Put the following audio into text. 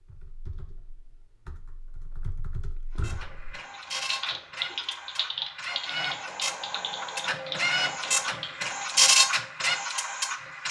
(no speech)